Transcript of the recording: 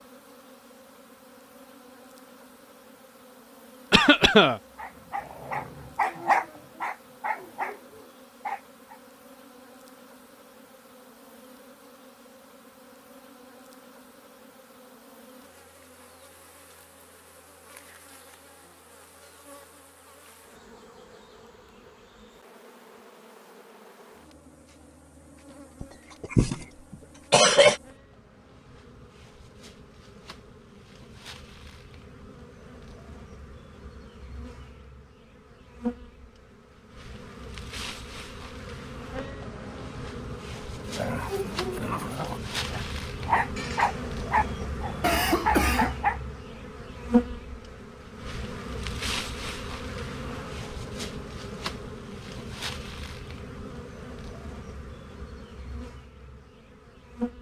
(no speech)